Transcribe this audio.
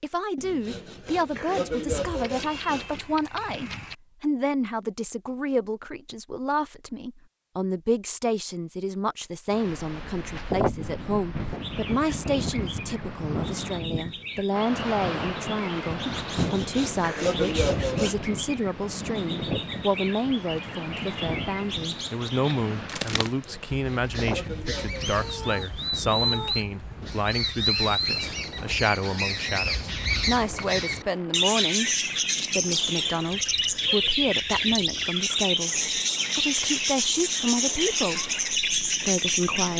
If I do, the other birds will discover that I have but one eye, and then how the disagreeable creatures will laugh at me." "On the big stations it is much the same as on the country places at home, but my station is typical of Australia." The land lay in a triangle, on two sides of which was a considerable stream, while the main road formed the third boundary. There was no moon, and Leloup's keen imagination pictured the dark slayer, Solomon Kane, gliding through the blackness, a shadow among shadows. "Nice way to spend the morning," said Mr. McDonald, who appeared at that moment from the stable. "Others keep their sheep from other people?" Fergus inquired.